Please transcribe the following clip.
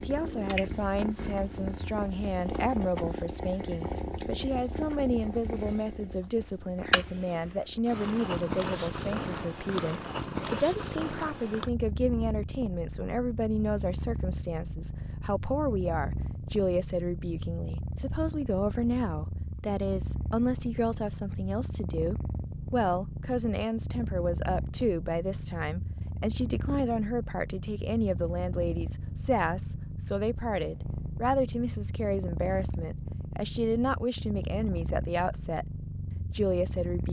She also had a fine, handsome, strong hand admirable for spanking, but she had so many invisible methods of discipline at her command that she never needed a visible spanker for Peden. It doesn't seem proper to think of giving entertainments when everybody knows our circumstances, how poor we are, Julia said rebukingly. Suppose we go over now. That is, unless you girls have something else to do. Well, Cousin Anne's temper was up, too, by this time, and she declined on her part to take any of the landlady's sass, so they parted, rather to Mrs. Cary's embarrassment, as she did not wish to make enemies at the outset, Julia said rebukingly.